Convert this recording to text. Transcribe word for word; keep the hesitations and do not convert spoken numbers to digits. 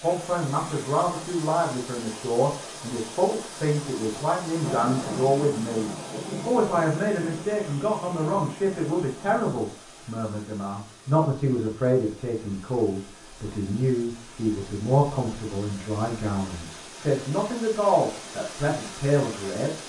Whole thing must have rather too lively for the store, and his folks think it was like him Dan to go with me. Oh, if I had made a mistake and got on the wrong ship, it would be terrible, murmured the man. Not that he was afraid of taking cold, but he knew he would be more comfortable in dry garments. It's nothing at all, at present pale grey,